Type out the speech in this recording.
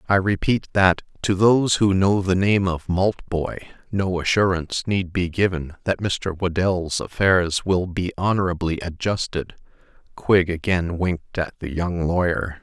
I repeat that, to those who know the name of Maltboy, no assurance need be given that Mr. Waddell's affairs will be honorably adjusted. Quigg again winked at the young lawyer.